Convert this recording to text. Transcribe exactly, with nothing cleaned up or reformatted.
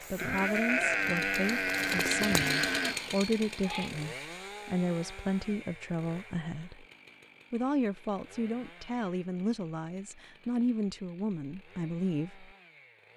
But Providence, or fate, or someone, ordered it differently, and there was plenty of trouble ahead. With all your faults, you don't tell even little lies, not even to a woman, I believe.